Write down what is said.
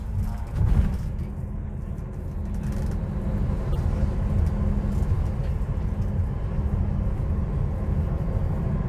(no speech)